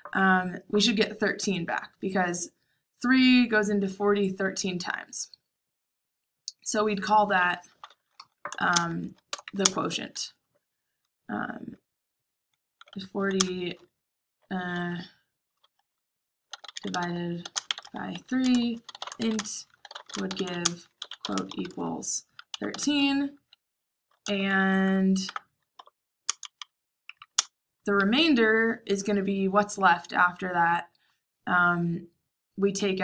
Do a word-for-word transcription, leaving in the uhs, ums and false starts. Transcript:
um, we should get thirteen back because three goes into forty thirteen times. So we'd call that um, the quotient. Um, forty uh, divided by three int would give quote equals thirteen, and the remainder is going to be what's left after that. Um, we take